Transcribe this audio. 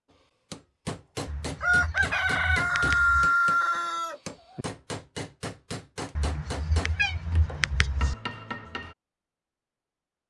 (no speech)